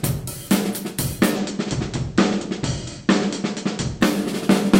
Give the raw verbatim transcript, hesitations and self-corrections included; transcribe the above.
(no speech)